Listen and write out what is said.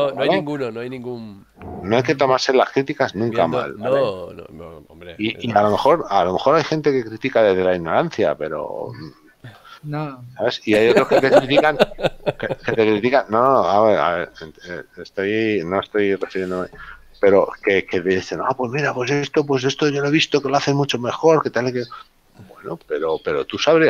No hay ninguno, no hay ningún... No hay que tomarse las críticas nunca mal, ¿vale? No, hombre. Y a lo mejor hay gente que critica desde la ignorancia, pero... No. ¿Sabes? Y hay otros que te critican... que te critican... No, a ver, no estoy refiriéndome... Pero que dicen, pues mira, pues esto yo lo he visto que lo hacen mucho mejor, que tal y que... Bueno, pero tú sabes